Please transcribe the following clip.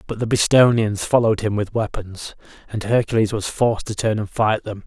But the Bistonians followed him with weapons, and Hercules was forced to turn and fight them,